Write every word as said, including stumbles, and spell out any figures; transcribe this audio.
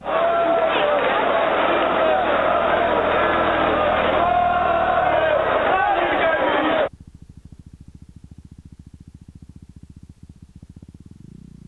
(no speech)